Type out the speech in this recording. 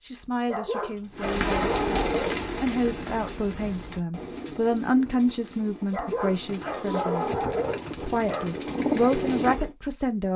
She smiled as she came slowly down the steps and held out both hands to him, with an unconscious movement of gracious friendliness. Quietly, rose in a rapid crescendo